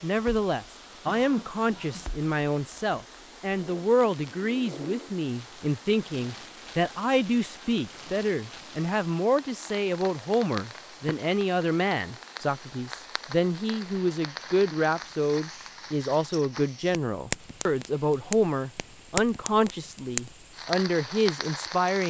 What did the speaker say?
Nevertheless, I am conscious in my own self, and the world agrees with me in thinking that I do speak better and have more to say about Homer than any other man. Socrates. Then he who is a good rhapsode is also a good general. Words about Homer unconsciously under his inspiring